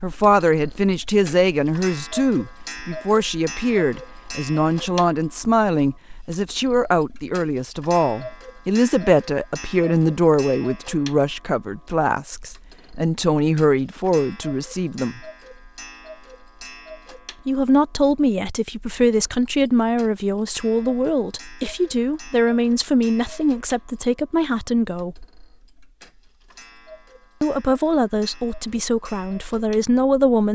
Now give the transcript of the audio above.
Her father had finished his egg and hers too before she appeared, as nonchalant and smiling as if she were out the earliest of all. Elisabetta appeared in the doorway with 2 rush-covered flasks, and Tony hurried forward to receive them. You have not told me yet if you prefer this country admirer of yours to all the world. If you do, there remains for me nothing except to take up my hat and go. You, above all others, ought to be so crowned, for there is no other woman